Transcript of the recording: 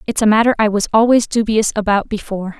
It's a matter I was always dubious about before.